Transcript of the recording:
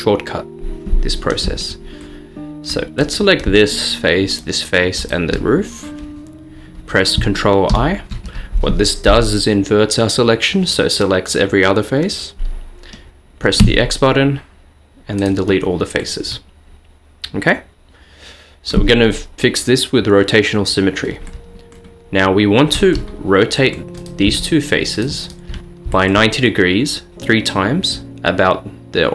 shortcut this process. So let's select this face, and the roof. Press Ctrl I. What this does is inverts our selection, so it selects every other face. Press the X button, and then delete all the faces. Okay? So we're going to fix this with rotational symmetry. Now we want to rotate these two faces by 90 degrees 3 times about